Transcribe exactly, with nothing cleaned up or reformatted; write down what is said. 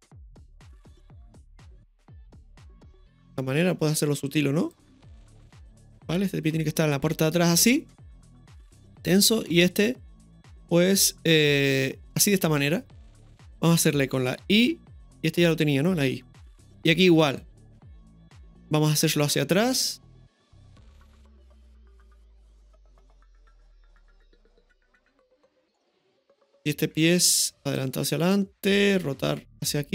De esta manera puedes hacerlo sutil o no. ¿Vale? Este pie tiene que estar en la parte de atrás así. Tenso. Y este, pues, eh, así de esta manera. Vamos a hacerle con la I. Y este ya lo tenía, ¿no? La I. Y aquí igual. Vamos a hacerlo hacia atrás. Y este pie es adelantado hacia adelante. Rotar hacia aquí.